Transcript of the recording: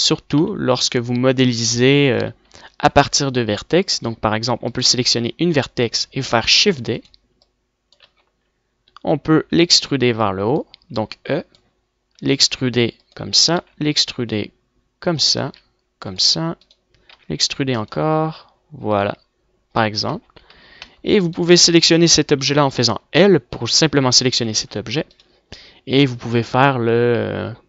surtout lorsque vous modélisez à partir de vertex. Donc par exemple, on peut sélectionner une vertex et faire Shift D. On peut l'extruder vers le haut, donc E, l'extruder comme ça, l'extruder comme ça, l'extruder encore, voilà, par exemple. Et vous pouvez sélectionner cet objet-là en faisant L pour simplement sélectionner cet objet. Et vous pouvez faire le